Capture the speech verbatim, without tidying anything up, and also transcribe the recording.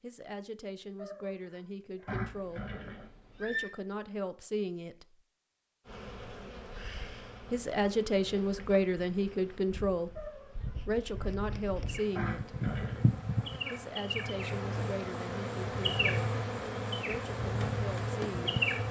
His agitation was greater than he could control. Rachel could not help seeing it. His agitation was greater than he could control. Rachel could not help seeing it. His agitation was greater than he could control. Rachel could not help seeing it.